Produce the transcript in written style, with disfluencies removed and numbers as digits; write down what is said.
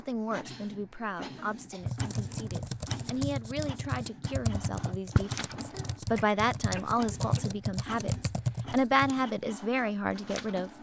nothing worse than to be proud, obstinate, and conceited, and he had really tried to cure himself of these defects. But by that time all his faults had become habits, and a bad habit is very hard to get rid of.